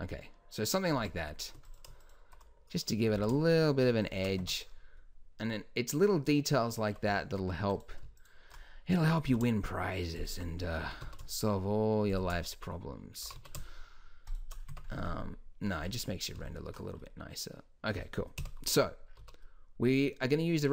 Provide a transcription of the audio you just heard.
Okay, so something like that, just to give it a little bit of an edge. And then it's little details like that that'll help. It'll help you win prizes and solve all your life's problems. No, it just makes your render look a little bit nicer. Okay, cool. So we are going to use the